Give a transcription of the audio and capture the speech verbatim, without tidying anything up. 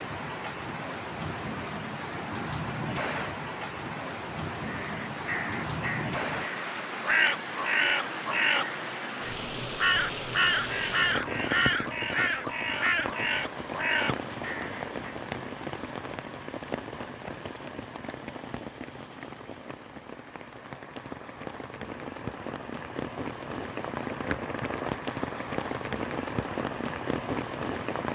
(no speech)